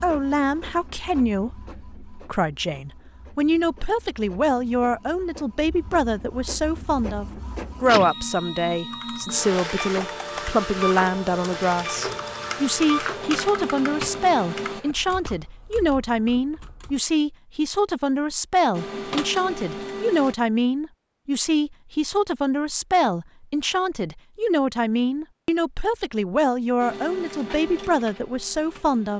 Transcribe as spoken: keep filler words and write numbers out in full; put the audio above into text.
"Oh, Lamb, how can you?" cried Jane, "when you know perfectly well you're our own little baby brother that we're so fond of." "Grow up some day," said Cyril bitterly, plumping the lamb down on the grass. "You see, he's sort of under a spell. Enchanted, you know what I mean. You see, he's sort of under a spell. Enchanted, you know what I mean. You see, he's sort of under a spell. Enchanted, you know what I mean. You know perfectly well you're our own little baby brother that we're so fond of."